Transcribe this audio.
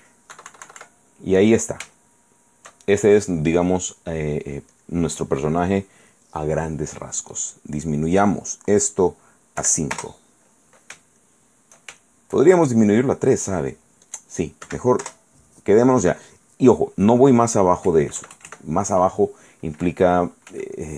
Y ahí está. Ese es, digamos, nuestro personaje a grandes rasgos. Disminuyamos esto a 5. Podríamos disminuirlo a 3, ¿sabe? Sí, mejor quedémonos ya. Y ojo, no voy más abajo de eso. Más abajo implica